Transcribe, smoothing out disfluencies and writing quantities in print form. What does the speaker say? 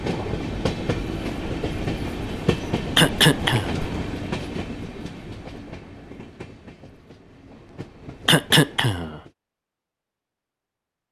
(no speech)